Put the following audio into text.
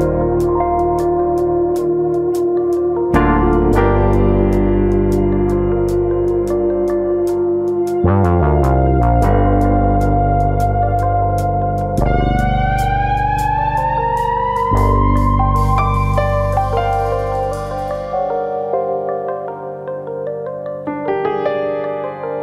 (no speech)